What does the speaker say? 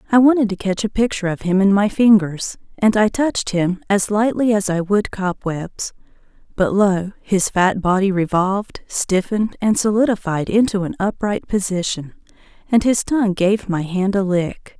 I wanted to catch a picture of him in my fingers, and I touched him as lightly as I would cobwebs. But lo, his fat body revolved, stiffened, and solidified into an upright position, and his tongue gave my hand a lick.